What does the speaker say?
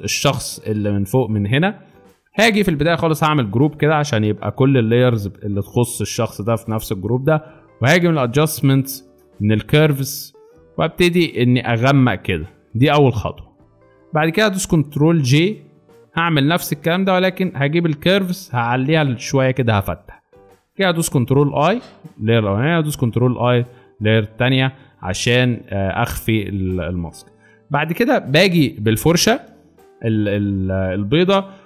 الشخص اللي من فوق من هنا. هاجي في البدايه خالص هعمل جروب كده عشان يبقى كل اللايرز اللي تخص الشخص ده في نفس الجروب ده، وهاجي من الادجستمنتس من الكيرفز وابتدي اني اغمق كده. دي اول خطوه. بعد كده ادوس كنترول جي، هعمل نفس الكلام ده ولكن هجيب الكيرفز هعليها شويه كده، هفتح كده. ادوس كنترول اي لاير الاولانيه، ادوس كنترول اي لاير الثانيه عشان اخفي الماسك. بعد كده باجي بالفرشه البيضه